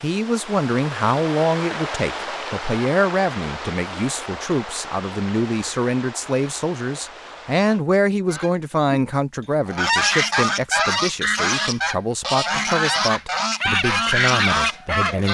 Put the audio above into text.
He was wondering how long it would take for Pierre Ravny to make useful troops out of the newly surrendered slave soldiers, and where he was going to find contragravity to shift them expeditiously from trouble spot to trouble spot to the big chronometer that had been